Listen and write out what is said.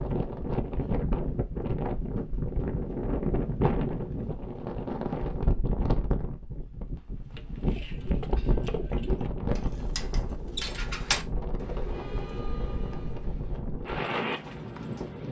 (no speech)